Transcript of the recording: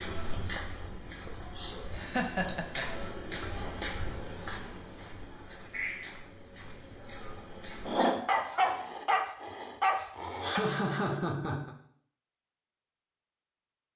(no speech)